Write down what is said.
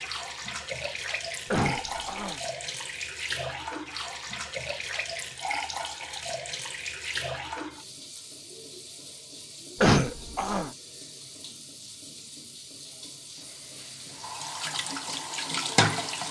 (no speech)